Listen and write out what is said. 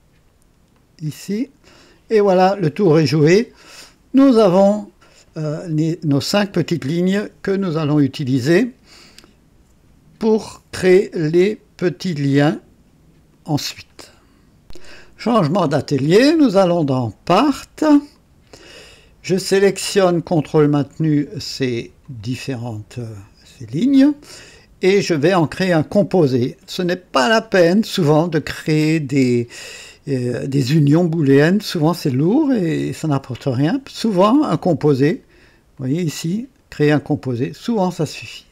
ici. Et voilà, le tour est joué. Nous avons nos 5 petites lignes que nous allons utiliser pour créer les petits liens ensuite. Changement d'atelier, nous allons dans Part. Je sélectionne CTRL maintenu ces différentes lignes et je vais en créer un composé. Ce n'est pas la peine souvent de créer des unions booléennes, souvent c'est lourd et ça n'apporte rien. Souvent un composé, vous voyez ici, créer un composé, souvent ça suffit.